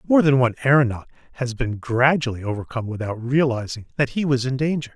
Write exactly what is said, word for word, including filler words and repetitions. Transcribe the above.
More than one aeronaut has been gradually overcome without realizing that he was in danger.